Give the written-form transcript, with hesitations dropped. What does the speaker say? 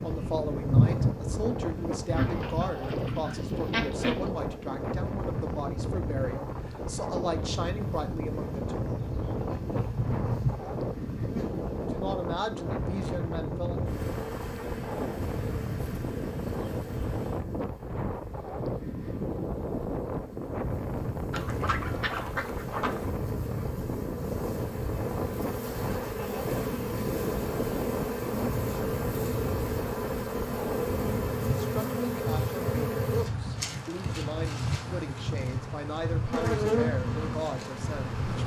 On the following night, a soldier who was standing guard at the process for which someone might drag down one of the bodies for burial saw a light shining brightly among the tomb. Do not imagine that these young men fell in. Shades by neither powers of air nor gods of sense.